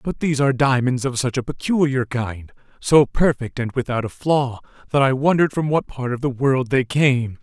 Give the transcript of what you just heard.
But these are diamonds of such a peculiar kind, so perfect and without a flaw, that I wondered from what part of the world they came.